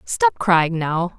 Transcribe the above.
Stop crying now.